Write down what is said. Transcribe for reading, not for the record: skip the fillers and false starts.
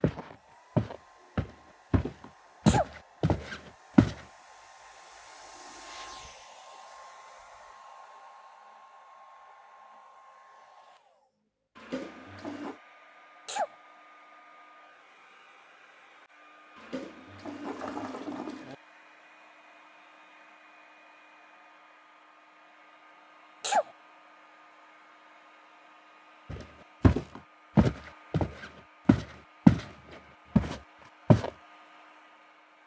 (no speech)